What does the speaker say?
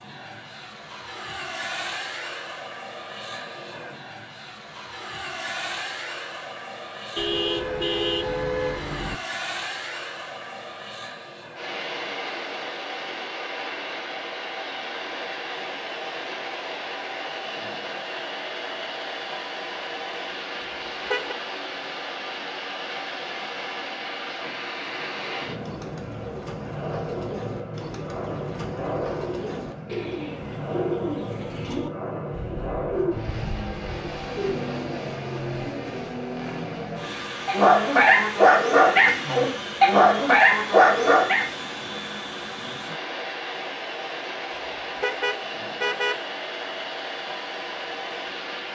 (no speech)